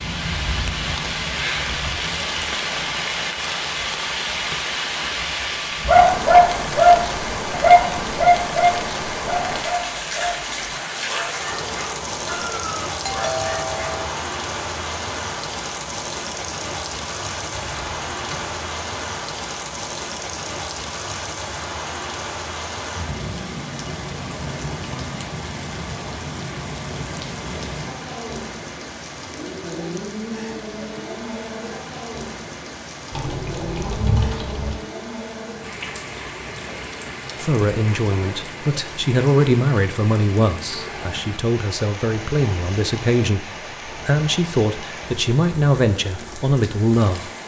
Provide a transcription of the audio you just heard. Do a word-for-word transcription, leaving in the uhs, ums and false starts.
For her enjoyment, but she had already married for money once, as she told herself very plainly on this occasion, and she thought that she might now venture on a little love.